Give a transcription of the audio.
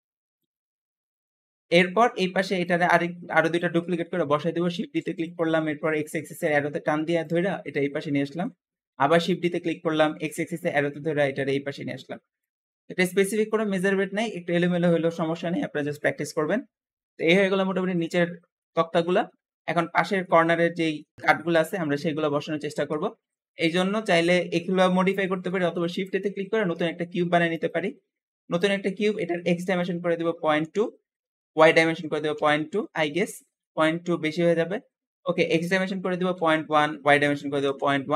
এরপর এই পাশে এটারে আরো দুইটা ডুপ্লিকেট করে বসাই দেবো। শিফট ডিতে ক্লিক করলাম, এরপর এক্স অ্যাক্সিসের অ্যারোতে টান দিয়ে ধইরা এটা এই পাশে নিয়ে আসলাম। আবার শিফট ডিতে ক্লিক করলাম, এক্স অ্যাক্সিসের অ্যারোতে ধইরা এটারে এই পাশে নিয়ে আসলাম। এটা স্পেসিফিক কোনো মেজারমেন্ট নাই, একটু এলোমেলো হলেও সমস্যা নেই, আপনারা জাস্ট প্র্যাকটিস করবেন। তো এই হয়ে গেল মোটামুটি নিচের তক্তাগুলা। এখন পাশের কর্নারের যেই কাটগুলো আছে আমরা সেগুলো বসানোর চেষ্টা করব। এই জন্য চাইলে এগুলো মডিফাই করতে পারি, অথবা শিফটেতে ক্লিক করে নতুন একটা কিউব বানিয়ে নিতে পারি। নতুন একটা কিউব, এটার এক্স ডাইমেনশন করে দেবো 0.2, ওয়াই ডাইমেনশন করে দেবো 0.2, আই গেস 0.2 বেশি হয়ে যাবে। ওকে, এক্স ডাইমেনশন করে দেবো 0.1, ওয়াই ডাইমেনশন করে দেবো 0.1।